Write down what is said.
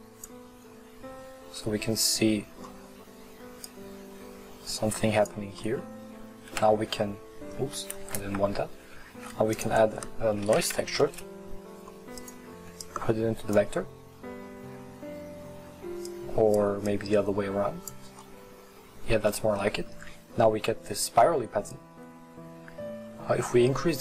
So we can see something happening here. Now we can, oops, I didn't want that. Now we can add a noise texture, put it into the vector, or maybe the other way around. Yeah, that's more like it. Now we get this spirally pattern. If we increase